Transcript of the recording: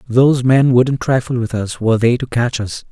Those men wouldn't trifle with us, were they to catch us.